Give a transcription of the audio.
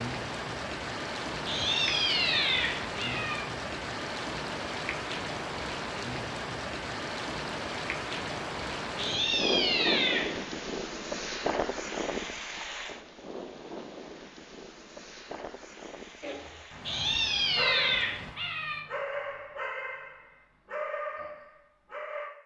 (no speech)